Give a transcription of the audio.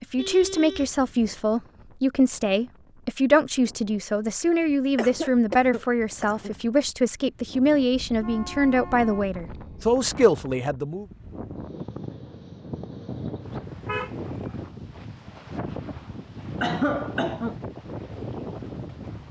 If you choose to make yourself useful, you can stay. If you don't choose to do so, the sooner you leave this room, the better for yourself if you wish to escape the humiliation of being turned out by the waiter. So skillfully had the move.